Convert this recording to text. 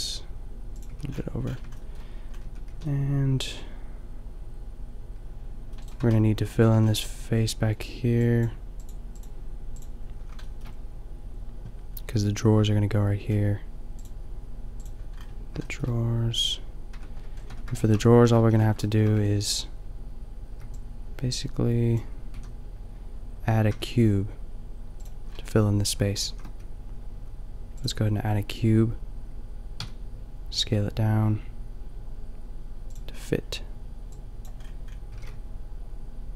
this a little bit over. And we're going to need to fill in this face back here, because the drawers are going to go right here. The drawers. And for the drawers, all we're going to have to do is basically add a cube to fill in the space. Let's go ahead and add a cube, scale it down to fit.